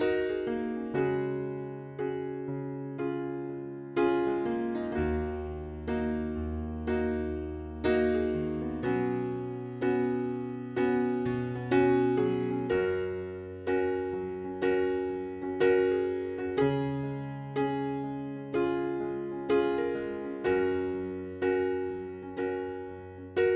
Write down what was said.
(no speech)